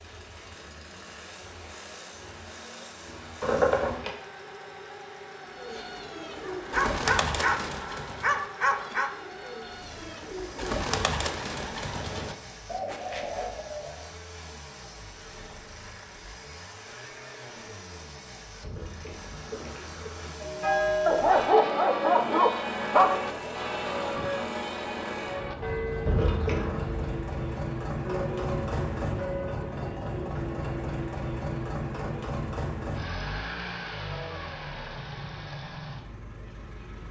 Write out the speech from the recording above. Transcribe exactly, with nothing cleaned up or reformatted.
(no speech)